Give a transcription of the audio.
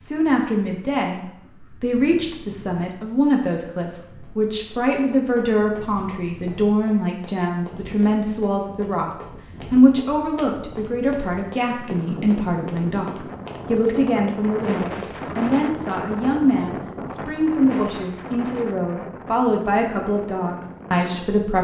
Soon after midday they reached the summit of one of those cliffs, which, bright with the verdure of palm trees, adorn like gems the tremendous walls of the rocks, and which overlooked the greater part of Gascony and part of Languedoc. He looked again from the windows, and then saw a young man spring from the bushes into the road, followed by a couple of dogs, for the preference.